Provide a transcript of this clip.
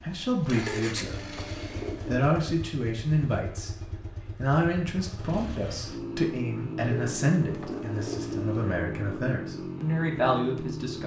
I shall briefly observe that our situation invites, and our interests prompt us to aim at an ascendant in the system of American affairs. The ordinary value of his discovery